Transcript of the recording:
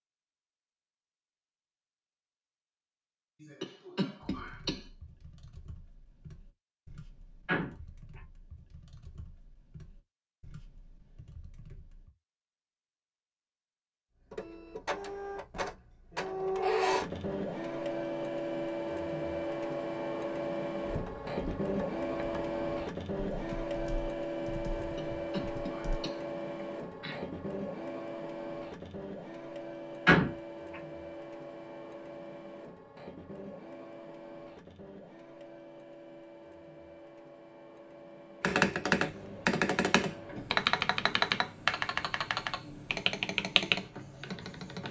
(no speech)